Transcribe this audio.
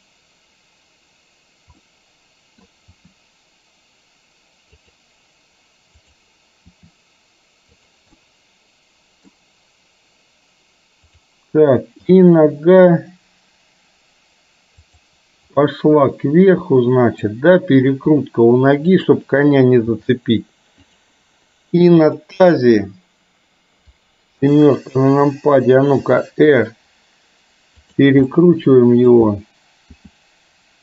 Так, и нога пошла кверху, значит, да, перекрутка у ноги, чтобы коня не зацепить. И на тазе, семерка на нампаде, а ну-ка, R, перекручиваем его.